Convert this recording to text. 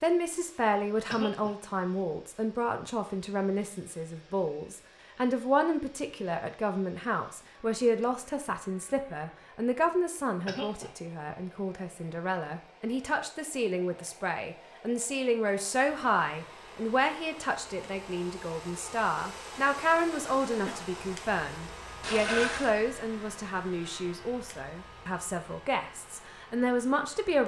Then Mrs. Fairlie would hum an old-time waltz and branch off into reminiscences of balls, and of one in particular at Government House, where she had lost her satin slipper, and the governor's son had brought it to her and called her Cinderella. And he touched the ceiling with the spray, and the ceiling rose so high, and where he had touched it there gleamed a golden star. Now Karen was old enough to be confirmed. He had new clothes and was to have new shoes also, have several guests, and there was much to be